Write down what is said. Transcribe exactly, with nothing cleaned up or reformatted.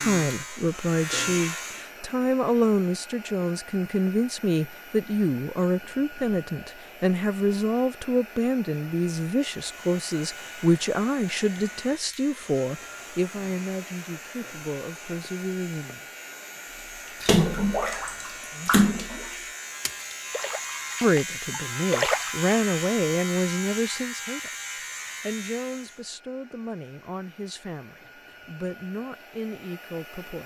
"Time," replied she, "time alone, Mister Jones, can convince me that you are a true penitent, and have resolved to abandon these vicious courses, which I should detest you for, if I imagined you capable of persevering in them." That had been made, ran away, and was never since heard of, and Jones bestowed the money on his family, but not in equal proportion.